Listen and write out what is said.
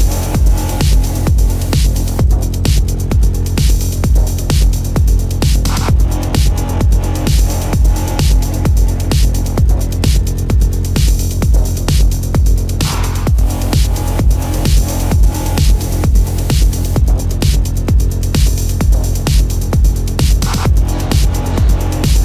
(no speech)